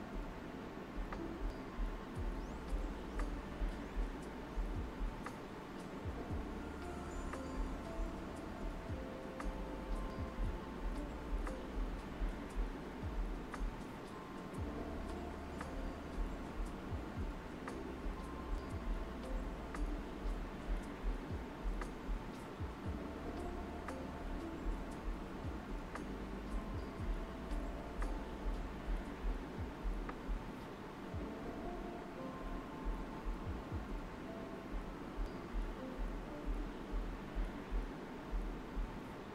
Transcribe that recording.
(no speech)